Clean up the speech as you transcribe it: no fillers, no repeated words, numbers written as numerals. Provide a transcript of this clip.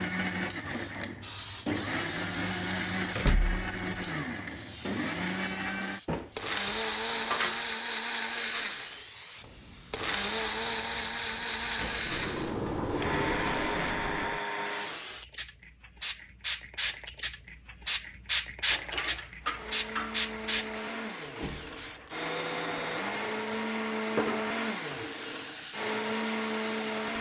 (no speech)